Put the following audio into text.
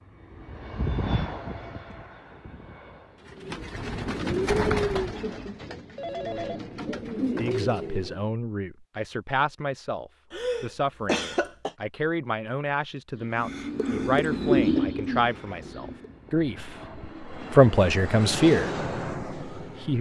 Digs up his own root. I surpassed myself, the suffering. I carried mine own ashes to the mountain. A brighter flame I contrived for myself. Grief. From pleasure comes fear.